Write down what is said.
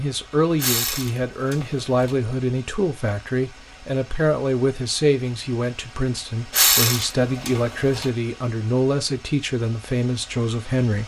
In his early youth he had earned his livelihood in a tool factory, and apparently with his savings he went to Princeton, where he studied electricity under no less a teacher than the famous Joseph Henry.